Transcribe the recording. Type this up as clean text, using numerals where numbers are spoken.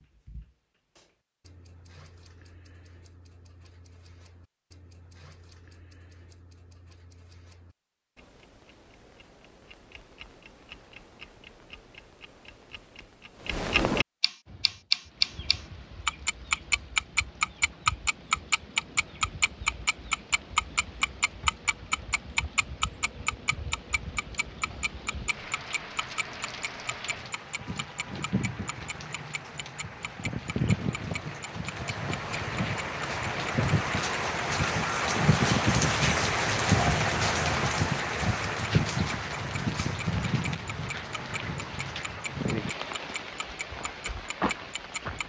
Ini.